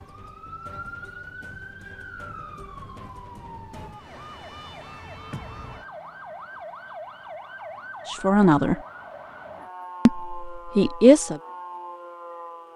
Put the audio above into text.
For another. He is a